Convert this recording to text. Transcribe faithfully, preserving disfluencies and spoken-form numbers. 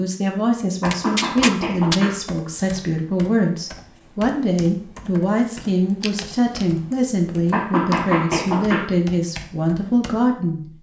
Their voices were so sweet and they spoke such beautiful words. One day the wise king was chatting pleasantly with the birds who lived in his wonderful garden.